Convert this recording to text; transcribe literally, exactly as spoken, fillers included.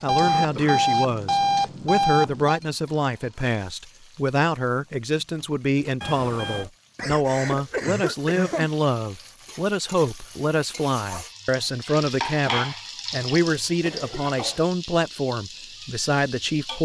I learned how dear she was. With her, the brightness of life had passed. Without her, existence would be intolerable. No, Alma, let us live and love. Let us hope, let us fly. In front of the cavern, and we were seated upon a stone platform beside the chief